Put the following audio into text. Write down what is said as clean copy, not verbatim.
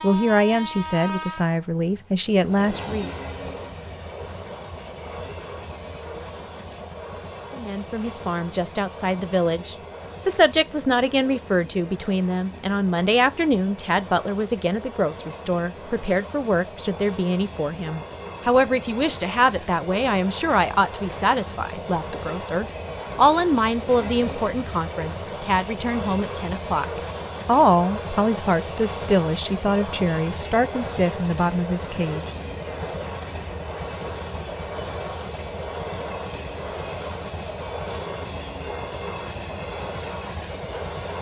"Well, here I am," she said with a sigh of relief, as she at last reached the man from his farm just outside the village. The subject was not again referred to between them, and on Monday afternoon Tad Butler was again at the grocery store, prepared for work should there be any for him. "However, if you wish to have it that way, I am sure I ought to be satisfied," laughed the grocer. All unmindful of the important conference, Tad returned home at 10 o'clock. Polly's heart stood still as she thought of Jerry, stark and stiff in the bottom of his cage.